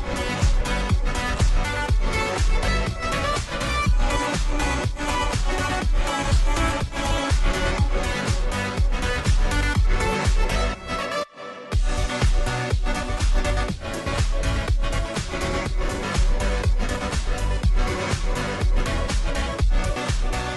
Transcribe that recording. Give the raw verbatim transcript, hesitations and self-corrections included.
(no speech)